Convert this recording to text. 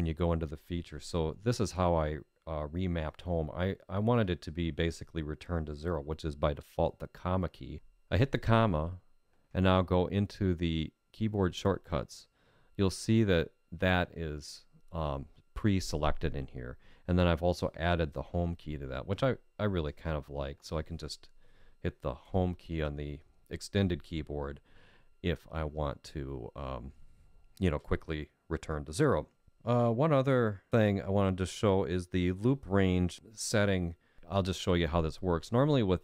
you go into the feature. So this is how I remapped home. I wanted it to be basically return to 0, which is by default the comma key. I hit the comma and now go into the keyboard shortcuts. You'll see that that is pre-selected in here. And then I've also added the home key to that, which I really kind of like. So I can just hit the home key on the extended keyboard if I want to, quickly return to 0. One other thing I wanted to show is the loop range setting. I'll just show you how this works. Normally with